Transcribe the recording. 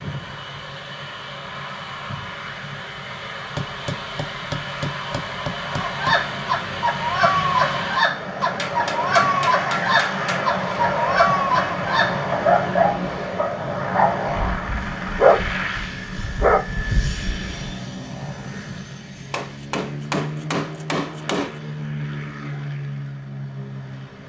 (no speech)